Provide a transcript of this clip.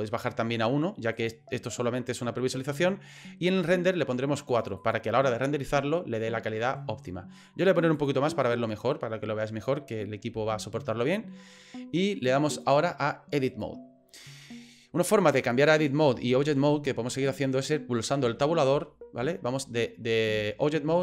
Podéis bajar también a 1, ya que esto solamente es una previsualización. Y en el render le pondremos 4, para que a la hora de renderizarlo le dé la calidad óptima. Yo le voy a poner un poquito más para verlo mejor, para que lo veáis mejor, que el equipo va a soportarlo bien. Y le damos ahora a Edit Mode. Una forma de cambiar a Edit Mode y Object Mode que podemos seguir haciendo es pulsando el tabulador, ¿vale? Vamos de Object Mode